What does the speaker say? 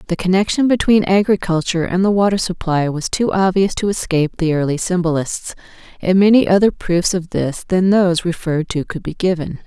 The connection between agriculture and the water supply was too obvious to escape the early symbolists, and many other proofs of this than those referred to could be given.